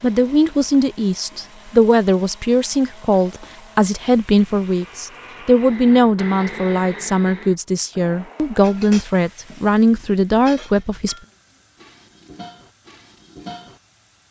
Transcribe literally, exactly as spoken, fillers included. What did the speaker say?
But the wind was in the east, the weather was piercing cold, as it had been for weeks. There would be no demand for light summer goods this year. A golden thread running through the dark web of his